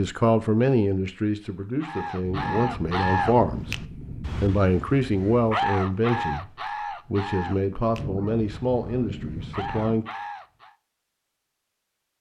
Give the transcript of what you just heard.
It's called for many industries to produce the things once made on farms, and by increasing wealth and invention, which has made possible many small industries supplying